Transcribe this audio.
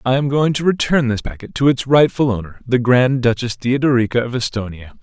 I am going to return this packet to its rightful owner, the Grand Duchess Theodorica of Estonia.